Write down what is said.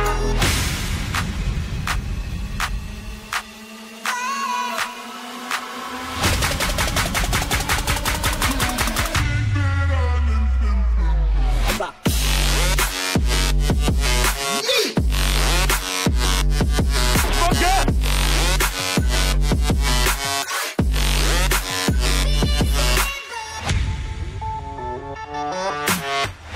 (no speech)